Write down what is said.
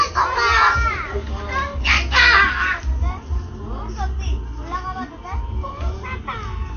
(no speech)